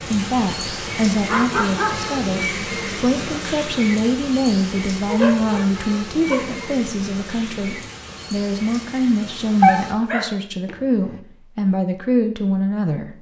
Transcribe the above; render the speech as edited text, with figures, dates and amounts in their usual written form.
In fact, as I afterwards discovered, quaint conception may be made of the dividing line between two different faces of the country. There is more kindness shown by the officers to the crew, and by the crew to one another.